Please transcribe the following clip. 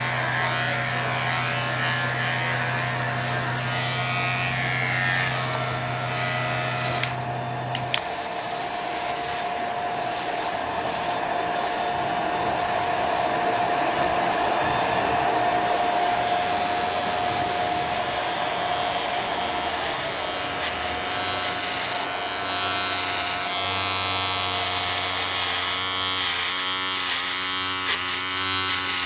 (no speech)